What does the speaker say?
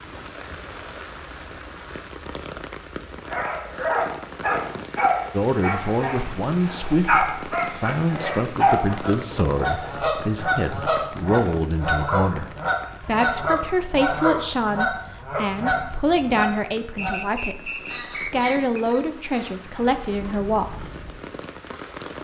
Ordered for with one swift, silent stroke of the prince's sword, his head rolled into a corner. Bab scrubbed her face till it shone, and, pulling down her apron to wipe it, scattered a load of treasures collected in her wall.